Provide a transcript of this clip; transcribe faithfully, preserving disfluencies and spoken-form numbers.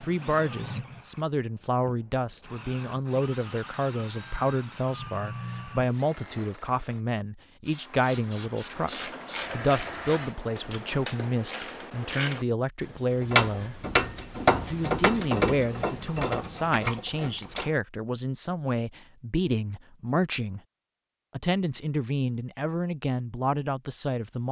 Three barges, smothered in floury dust, were being unloaded of their cargoes of powdered felspar by a multitude of coughing men, each guiding a little truck. The dust filled the place with a choking mist and turned the electric glare yellow. He was dimly aware that the tumult outside had changed its character, was in some way beating, marching. Attendants intervened and ever and again blotted out the sight of the